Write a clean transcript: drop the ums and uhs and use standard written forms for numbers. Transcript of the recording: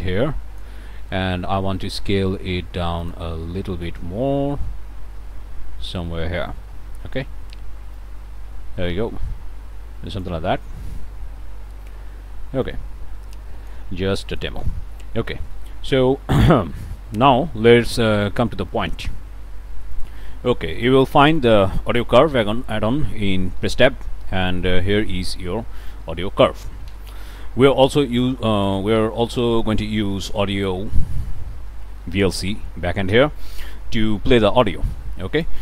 here, and I want to scale it down a little bit more, somewhere here. Okay, there you go, something like that. Okay, just a demo. Okay, so now let's come to the point. Okay, you will find the audio curve add-on in PressTab, and here is your audio curve. We're also going to use audio VLC backend here to play the audio. Okay,